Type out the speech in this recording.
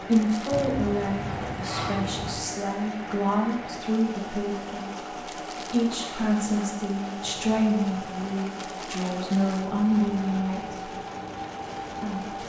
In full array, the spacious sleigh Glides through the field; Each prancing steed, straining at the lead, Draws no unwilling weight.